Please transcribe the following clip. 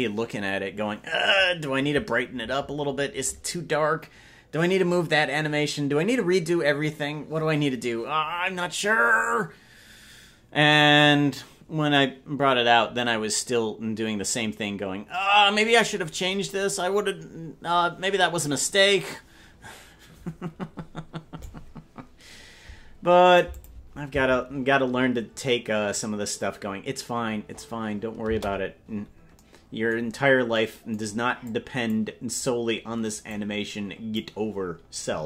looking at it going, do I need to brighten it up a little bit? Is it too dark? Do I need to move that animation? Do I need to redo everything? What do I need to do? I'm not sure. And when I brought it out, then I was still doing the same thing going, maybe I should have changed this. I would have, maybe that was a mistake. But I've got to learn to take some of this stuff going, it's fine, don't worry about it. Your entire life does not depend solely on this animation. Get over self.